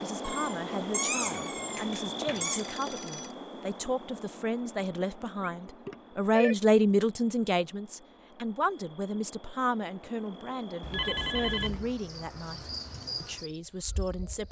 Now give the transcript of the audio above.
Mrs. Palmer had her child, and Mrs. Jennings her covertman. They talked of the friends they had left behind, arranged Lady Middleton's engagements, and wondered whether Mr. Palmer and Colonel Brandon would get further than reading that night. The trees were stored in separate